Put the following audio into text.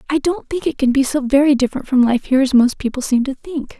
I don't think it can be so very different from life here as most people seem to think.